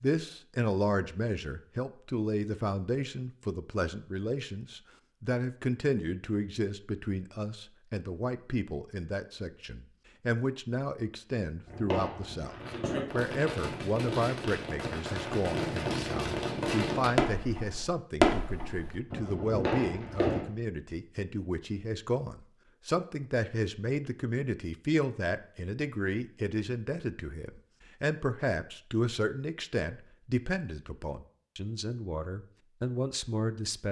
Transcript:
This, in a large measure, helped to lay the foundation for the pleasant relations that have continued to exist between us and the white people in that section, and which now extend throughout the South. Wherever one of our brickmakers has gone in the South, we find that he has something to contribute to the well-being of the community into which he has gone, something that has made the community feel that, in a degree, it is indebted to him, and perhaps, to a certain extent, dependent upon. And water, and once more dispelled